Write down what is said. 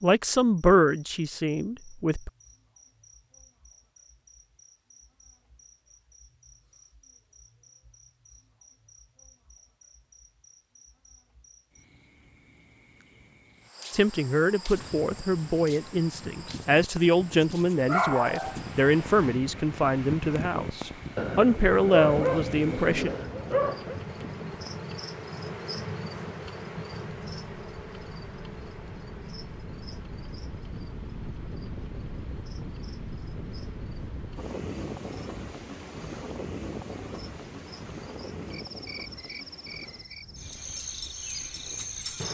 Like some bird, she seemed, with tempting her to put forth her buoyant instincts. As to the old gentleman and his wife, their infirmities confined them to the house. Unparalleled was the impression